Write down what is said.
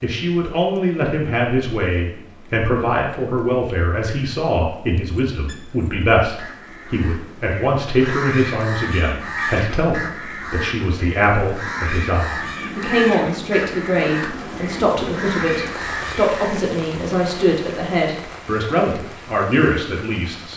If she would only let him have his way, and provide for her welfare as he saw, in his wisdom, would be best, he would at once take her in his arms again, and tell her that she was the apple of his eye. He came on straight to the grave, and stopped at the foot of it, stopped opposite me as I stood at the head. First relative, our nearest at least,